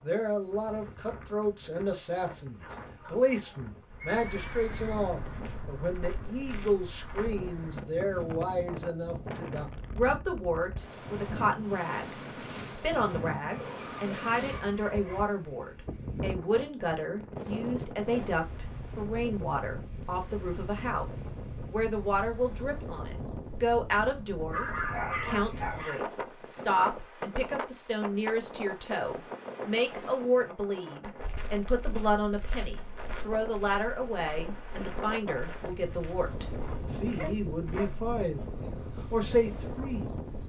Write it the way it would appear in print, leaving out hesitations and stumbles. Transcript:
There are a lot of cutthroats and assassins, policemen, magistrates and all. But when the eagle screams, they're wise enough to duck. Rub the wart with a cotton rag, spit on the rag, and hide it under a waterboard, a wooden gutter used as a duct for rainwater off the roof of a house, where the water will drip on it. Go out of doors, count 3, stop, and pick up the stone nearest to your toe. Make a wart bleed, and put the blood on a penny. Throw the latter away, and the finder will get the wart. Fee would be 5, or say 3.